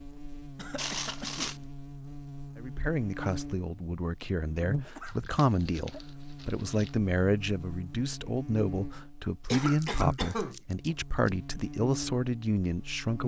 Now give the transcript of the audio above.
by repairing the costly old woodwork here and there with common deal, but it was like the marriage of a reduced old noble to a plebeian pauper, and each party to the ill-assorted union shrunk